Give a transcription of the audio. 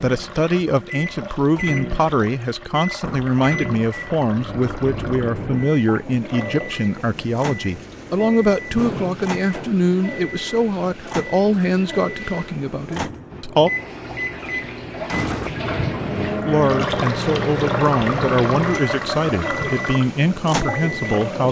that a study of ancient Peruvian pottery has constantly reminded me of forms with which we are familiar in Egyptian archaeology. Along about 2 o'clock in the afternoon, it was so hot that all hands got to talking about it. All large and so overgrown that our wonder is excited, it being incomprehensible how